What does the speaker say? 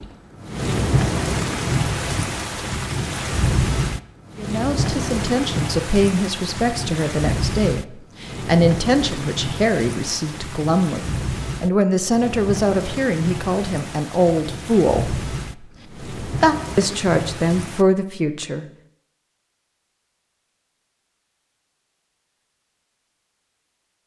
He announced his intentions of paying his respects to her the next day, an intention which Harry received glumly, and when the senator was out of hearing, he called him an old fool. That discharged them for the future.